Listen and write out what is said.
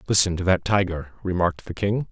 "Listen to that tiger," remarked the king.